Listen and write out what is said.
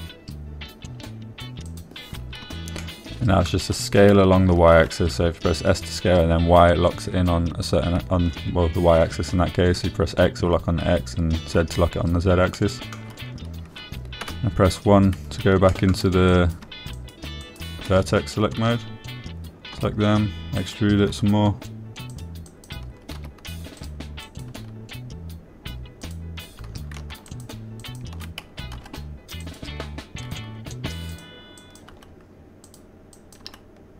And now it's just a scale along the y-axis. So if you press S to scale and then Y, it locks it in on a certain, well, the y-axis in that case. So you press X, it will lock on the X, and Z to lock it on the Z-axis. And press 1 to go back into the vertex select mode. Select them, extrude it some more.